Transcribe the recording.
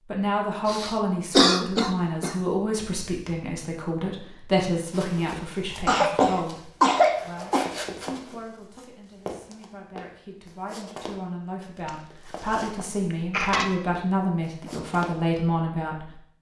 But now the whole colony swarmed with miners who were always prospecting, as they called it, that is, looking out for fresh patches of gold. Warrigal took it into his semi-barbaric head to ride into Turon and loaf about, partly to see me, and partly about another matter that your father laid him on about.